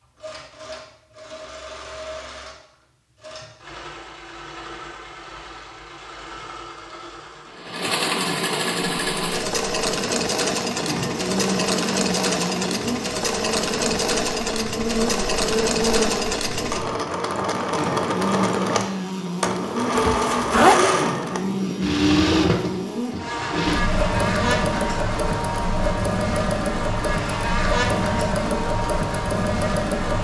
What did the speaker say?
(no speech)